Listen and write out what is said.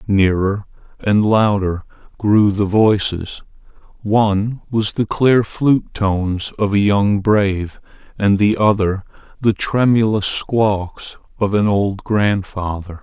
Nearer and louder grew the voices. One was the clear flute tones of a young brave, and the other the tremulous squawks of an old grandfather.